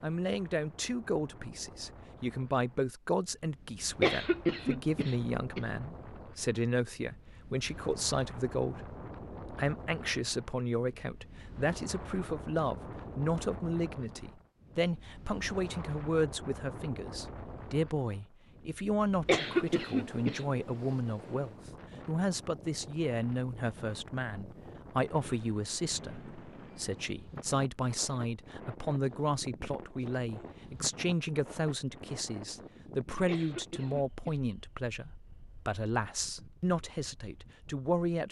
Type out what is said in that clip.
I'm laying down 2 gold pieces. You can buy both gods and geese with them. Forgive me, young man, said Enothea, when she caught sight of the gold. I am anxious upon your account. That is a proof of love, not of malignity. Then, punctuating her words with her fingers, dear boy, if you are not too critical to enjoy a woman of wealth, who has but this year known her first man, I offer you a sister, said she. Side by side, upon the grassy plot we lay, exchanging 1,000 kisses, the prelude to more poignant pleasure. But alas, do not hesitate to worry at